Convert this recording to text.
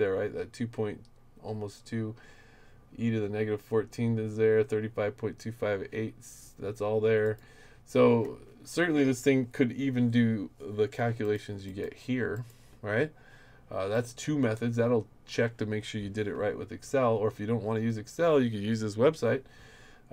there, right? That almost 2 e to the negative 14 is there, 35.258, that's all there. So certainly this thing could even do the calculations you get here, right? That's 2 methods. That'll check to make sure you did it right with Excel, or if you don't want to use Excel, you could use this website.